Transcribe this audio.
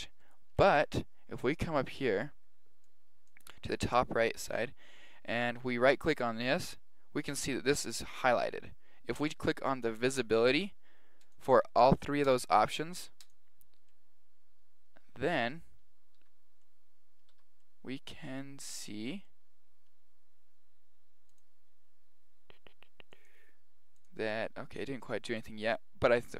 correct. But if we come up here to the top right side and we right click on this, we can see that this is highlighted. If we click on the visibility for all three of those options, then we can see that, okay, it didn't quite do anything yet, but